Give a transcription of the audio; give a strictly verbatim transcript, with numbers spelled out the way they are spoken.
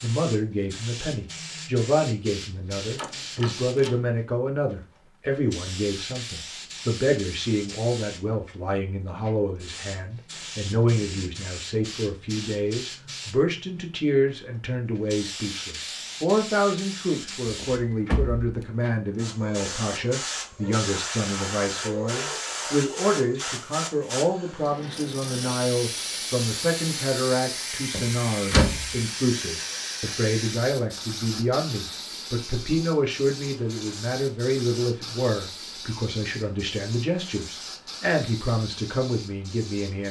The mother gave him a penny. Giovanni gave him another, his brother Domenico another. Everyone gave something. The beggar, seeing all that wealth lying in the hollow of his hand, and knowing that he was now safe for a few days, burst into tears and turned away speechless. Four thousand troops were accordingly put under the command of Ismail Pasha, the youngest son of the Viceroy, with orders to conquer all the provinces on the Nile from the Second Cataract to Sennaar inclusive. Afraid the dialect would be beyond me, but Peppino assured me that it would matter very little if it were, because I should understand the gestures, and he promised to come with me and give me any